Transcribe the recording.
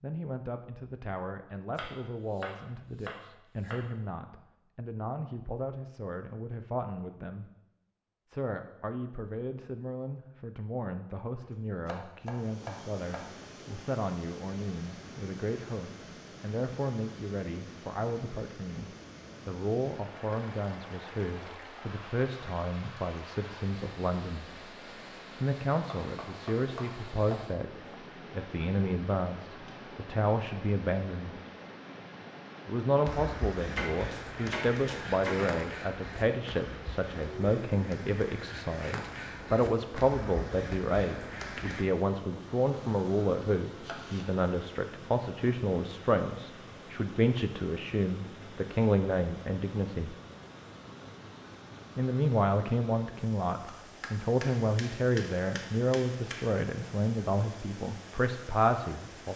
Then he went up into the tower, and leapt over walls into the ditch, and hurt him not. And anon he pulled out his sword, and would have foughten with them. "Sir, are ye purveyed?" said Merlin, "for to morn the host of Nero, King Rience's brother, will set on you or noon with a great host, and therefore make you ready, for I will depart from you." The roar of foreign guns was heard for the first time by the citizens of London. In the council it was seriously proposed that, if the enemy advanced, the tower should be abandoned. It was not impossible, therefore, to establish by delay a dictatorship such as no king had ever exercised, but it was probable that delay would be at once withdrawn from a ruler who, even under strict constitutional restraints, should venture to assume the kingly name and dignity. In the meanwhile came one to King Lot, and told him while he tarried there, Nero was destroyed and slain with all his people. Pressed party of